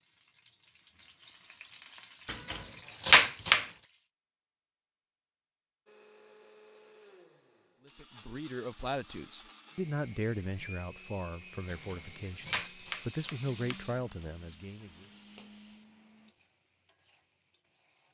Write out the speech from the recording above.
Breeder of platitudes. They did not dare to venture out far from their fortifications, but this was no great trial to them, as game existed.